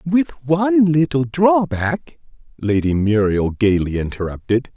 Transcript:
"With one little drawback," Lady Muriel gaily interrupted.